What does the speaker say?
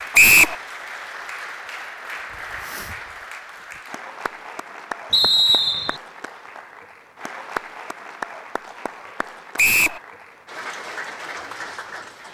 (no speech)